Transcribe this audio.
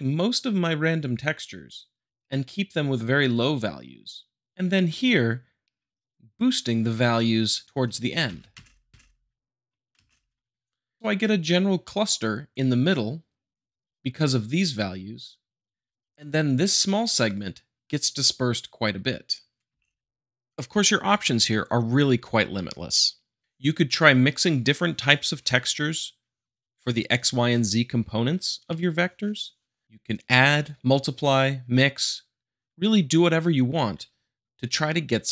most of my random textures and keep them with very low values. And then here, boosting the values towards the end. So I get a general cluster in the middle because of these values, and then this small segment gets dispersed quite a bit. Of course, your options here are really quite limitless. You could try mixing different types of textures for the X, Y, and Z components of your vectors. You can add, multiply, mix, really do whatever you want to try to get